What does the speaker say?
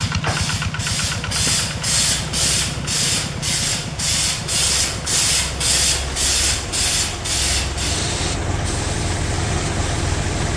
(no speech)